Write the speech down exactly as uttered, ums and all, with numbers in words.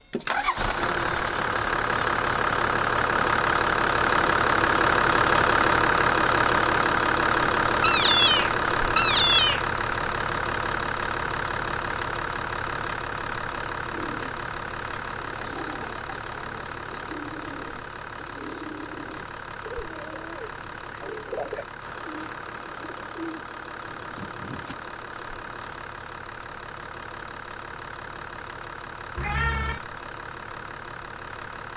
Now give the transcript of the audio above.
(no speech)